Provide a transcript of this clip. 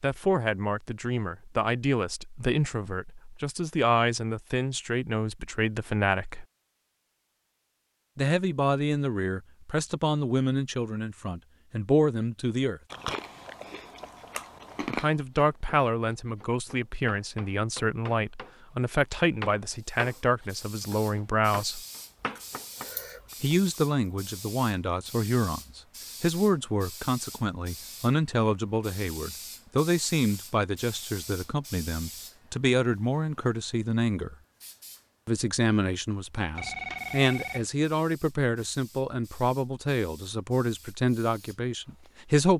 That forehead marked the dreamer, the idealist, the introvert, just as the eyes and the thin, straight nose betrayed the fanatic. The heavy body in the rear pressed upon the women and children in front and bore them to the earth. A kind of dark pallor lent him a ghostly appearance in the uncertain light, an effect heightened by the satanic darkness of his lowering brows. He used the language of the Wyandots or Hurons. His words were, consequently, unintelligible to Hayward, though they seemed, by the gestures that accompanied them, to be uttered more in courtesy than anger. His examination was passed, and, as he had already prepared a simple and probable tale to support his pretended occupation, his hopes